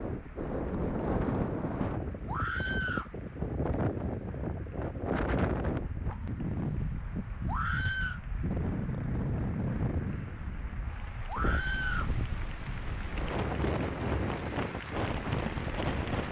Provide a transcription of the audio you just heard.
(no speech)